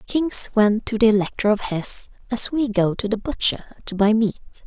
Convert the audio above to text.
Kings went to the Elector of Hesse as we go to the butcher to buy meat.